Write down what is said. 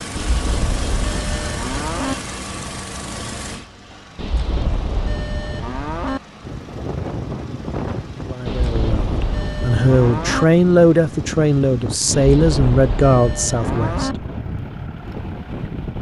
And hurled trainload after trainload of sailors and Red Guards southwest.